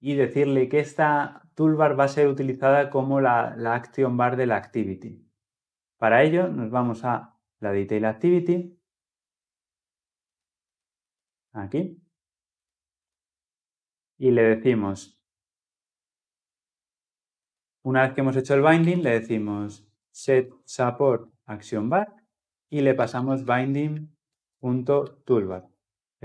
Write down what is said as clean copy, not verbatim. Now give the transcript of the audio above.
y decirle que esta toolbar va a ser utilizada como la action bar de la activity. Para ello nos vamos a la detail activity, aquí, y le decimos, una vez que hemos hecho el binding, le decimos set support action bar y le pasamos binding.toolbar.